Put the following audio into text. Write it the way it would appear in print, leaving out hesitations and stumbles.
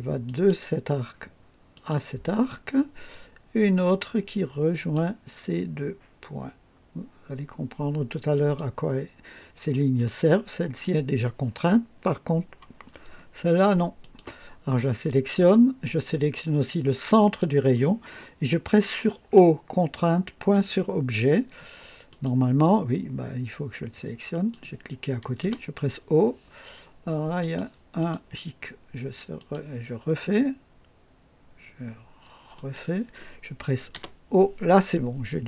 va de cet arc à cet arc, une autre qui rejoint ces deux points. Vous allez comprendre tout à l'heure à quoi ces lignes servent. Celle-ci est déjà contrainte, par contre, celle-là non. Alors je la sélectionne, je sélectionne aussi le centre du rayon et je presse sur O, contrainte, point sur objet. Normalement, oui, il faut que je le sélectionne. J'ai cliqué à côté, je presse O. Alors là, il y a un hic, je refais, je presse O. Là, c'est bon,